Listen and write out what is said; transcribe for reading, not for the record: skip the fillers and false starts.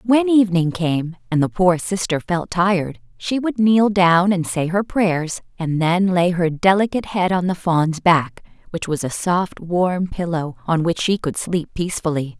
When evening came and the poor sister felt tired, she would kneel down and say her prayers and then lay her delicate head on the fawn's back, which was a soft, warm pillow on which she could sleep peacefully.